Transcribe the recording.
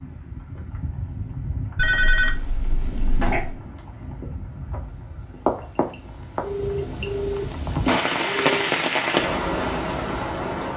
(no speech)